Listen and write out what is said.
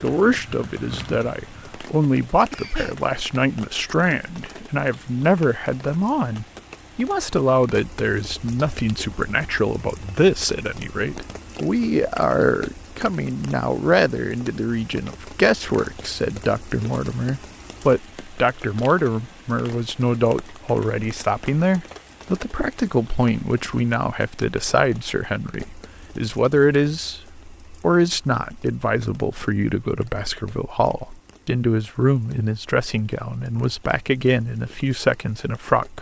The worst of it is that I only bought the pair last night in the Strand, and I have never had them on. You must allow that there's nothing supernatural about this, at any rate. We are coming now rather into the region of guesswork, said Dr. Mortimer. But Dr. Mortimer was no doubt already stopping there? But the practical point which we now have to decide, Sir Henry, is whether it is or is not advisable for you to go to Baskerville Hall. Into his room in his dressing gown, and was back again in a few seconds in a frock